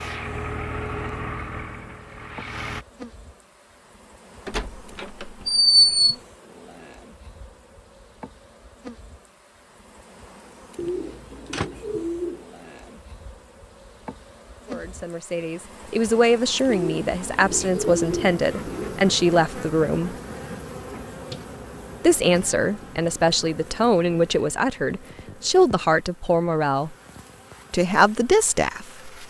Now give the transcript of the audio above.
Said Mercedes. It was a way of assuring me that his abstinence was intended, and she left the room. This answer, and especially the tone in which it was uttered, chilled the heart of poor Morel. To have the distaff.